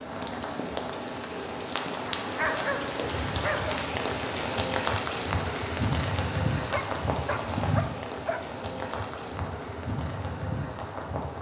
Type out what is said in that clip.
(no speech)